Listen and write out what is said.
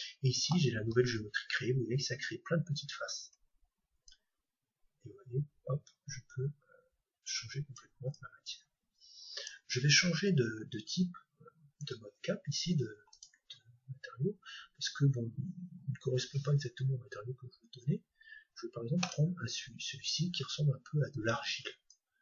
Et ici, j'ai la nouvelle géométrie créée. Vous voyez que ça crée plein de petites faces. Et vous voyez, hop, je peux changer complètement ma matière. Je vais changer de type, de mode cap ici, de matériau, parce que bon, il ne correspond pas exactement au matériau que je veux donner. Je vais par exemple prendre celui-ci qui ressemble un peu à de l'argile.